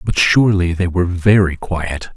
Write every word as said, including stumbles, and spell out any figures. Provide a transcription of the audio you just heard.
but surely they were very quiet.